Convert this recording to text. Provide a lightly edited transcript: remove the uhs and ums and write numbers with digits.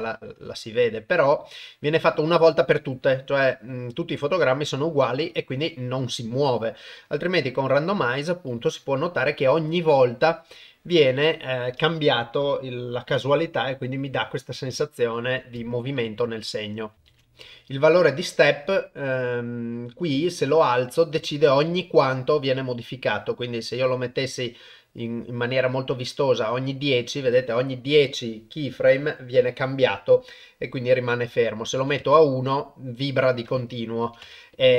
la si vede, però viene fatto una volta per tutte, cioè tutti i fotogrammi sono uguali e quindi non si muove. Altrimenti con randomize appunto si può notare che ogni volta viene cambiato la casualità e quindi mi dà questa sensazione di movimento nel segno. Il valore di step qui, se lo alzo, decide ogni quanto viene modificato, quindi se io lo mettessi in maniera molto vistosa ogni 10, vedete, ogni 10 keyframe viene cambiato e quindi rimane fermo. Se lo metto a 1 vibra di continuo.